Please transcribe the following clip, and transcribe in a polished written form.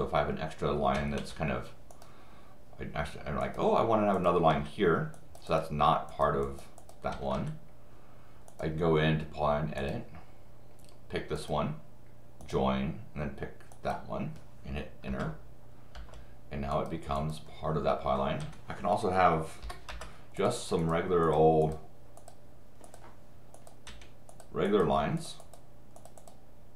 if I have an extra line that's kind of, I'm like, oh, I want to have another line here, so that's not part of that one. I can go into Polyline Edit, pick this one, join, and then pick that one, and hit enter. And now it becomes part of that polyline. I can also have just some regular lines.